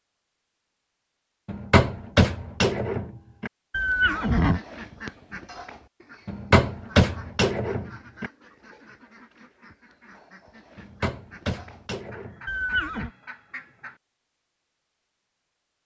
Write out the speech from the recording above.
(no speech)